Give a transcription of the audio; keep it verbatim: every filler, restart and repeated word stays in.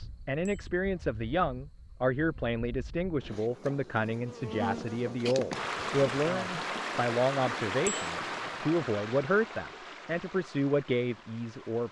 and inexperience of the young are here plainly distinguishable from the cunning and sagacity of the old, who have learned, by long observation, to avoid what hurt them, and to pursue what gave ease or